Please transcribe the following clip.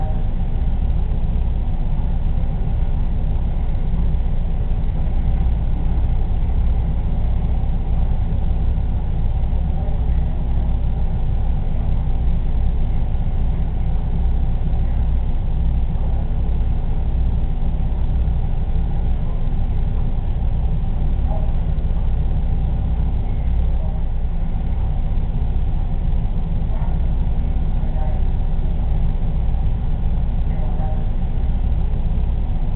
(no speech)